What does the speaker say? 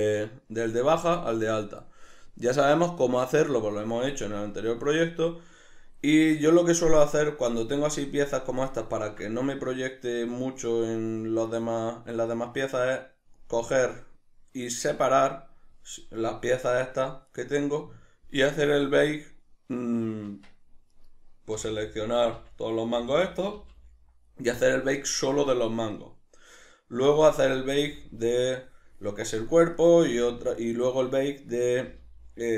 del de baja al de alta. Ya sabemos cómo hacerlo, pues lo hemos hecho en el anterior proyecto. Y yo lo que suelo hacer cuando tengo así piezas como estas para que no me proyecte mucho en las demás piezas es coger y separar las piezas estas que tengo y hacer el bake, pues seleccionar todos los mangos estos y hacer el bake solo de los mangos. Luego hacer el bake de lo que es el cuerpo y luego el bake de